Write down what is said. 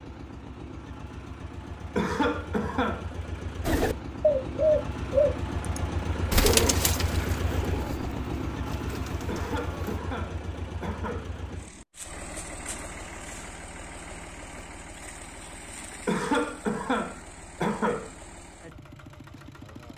(no speech)